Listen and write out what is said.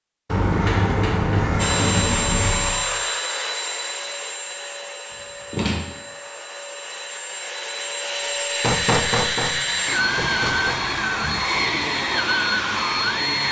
(no speech)